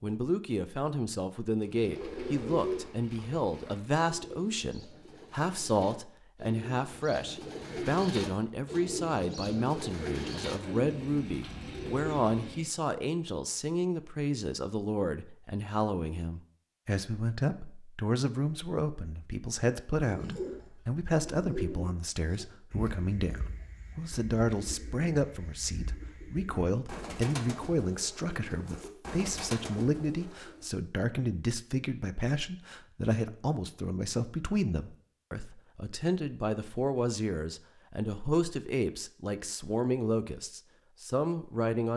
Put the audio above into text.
When Bulukia found himself within the gate, he looked and beheld a vast ocean, half salt and half fresh, bounded on every side by mountain ranges of red ruby, whereon he saw angels singing the praises of the Lord and hallowing him. As we went up, doors of rooms were opened, people's heads put out, and we passed other people on the stairs who were coming down. Rosa Dartle sprang up from her seat, recoiled, and in recoiling struck at her with a face of such malignity, so darkened and disfigured by passion, that I had almost thrown myself between them. Attended by the 4 wazirs and a host of apes like swarming locusts, some riding on